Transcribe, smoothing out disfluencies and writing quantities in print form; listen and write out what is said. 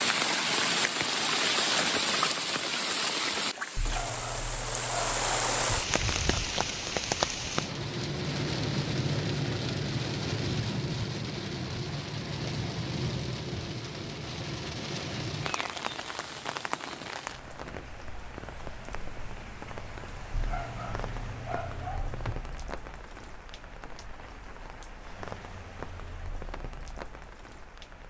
(no speech)